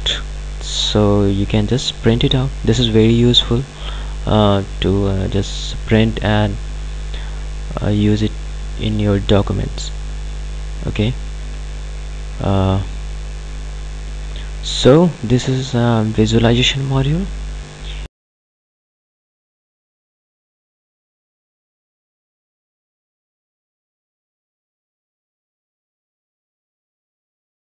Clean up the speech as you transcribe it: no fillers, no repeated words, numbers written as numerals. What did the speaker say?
so you can just print it out. This is very useful to just print and use it in your documents. Okay, so this is a visualization module.